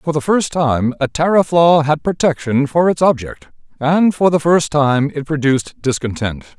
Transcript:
For the first time, a tariff law had protection for its object, and for the first time it produced discontent.